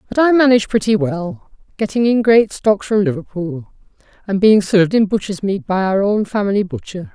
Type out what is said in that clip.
But I managed pretty well, getting in great stocks from Liverpool, and being served in butcher's meat by our own family butcher.